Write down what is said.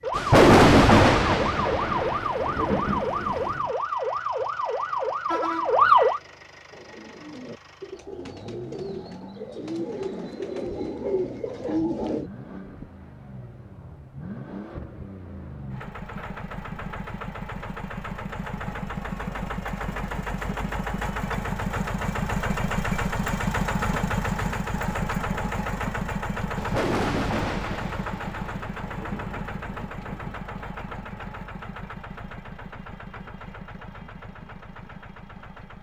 (no speech)